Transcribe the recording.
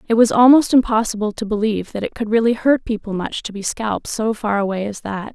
It was almost impossible to believe that it could really hurt people much to be scalped so far away as that.